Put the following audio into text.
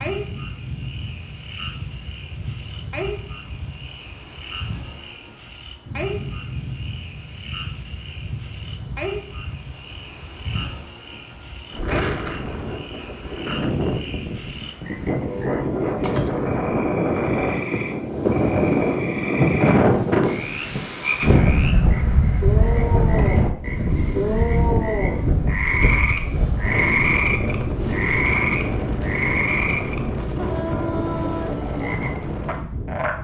(no speech)